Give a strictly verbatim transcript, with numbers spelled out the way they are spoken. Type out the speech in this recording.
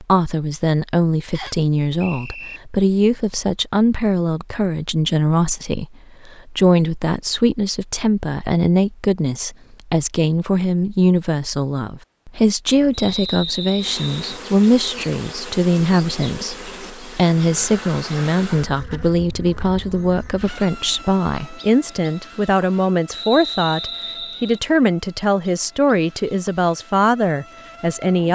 Arthur was then only fifteen years old, but a youth of such unparalleled courage and generosity, joined with that sweetness of temper and innate goodness, as gained for him universal love. His geodetic observations were mysteries to the inhabitants, and his signals on the mountaintop were believed to be part of the work of a French spy. Instant, without a moment's forethought, he determined to tell his story to Isabel's father, as any